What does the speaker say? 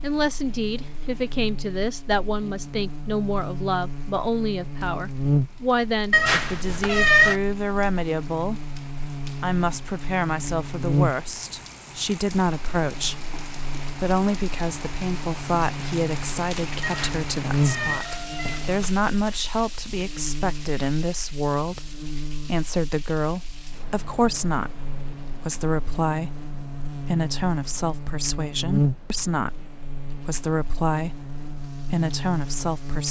Unless, indeed, if it came to this, that one must think no more of love, but only of power. Why then, if the disease prove irremediable, I must prepare myself for the worst." She did not approach, but only because the painful thought he had excited kept her to that spot. "There's not much help to be expected in this world," answered the girl. "Of course not," was the reply, in a tone of self-persuasion.